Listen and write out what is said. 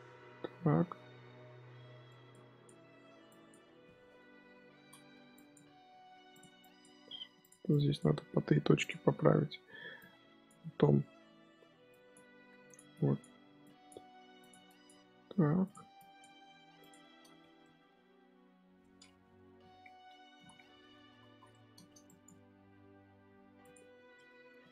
Tak. Здесь надо по 3 точки поправить. Потом вот так.